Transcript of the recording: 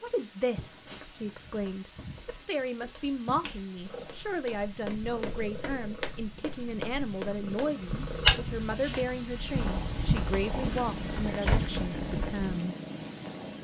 "What is this?" he exclaimed. "The Fairy must be mocking me. Surely I have done no great harm in kicking an animal that annoyed me." With her mother bearing her train, she gravely walked in the direction of the town.